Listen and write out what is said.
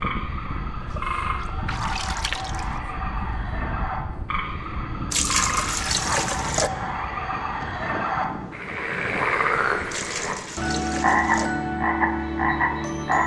(no speech)